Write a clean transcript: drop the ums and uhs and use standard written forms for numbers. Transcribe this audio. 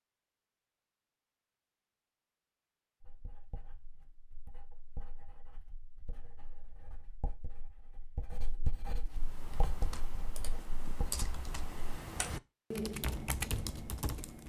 (no speech)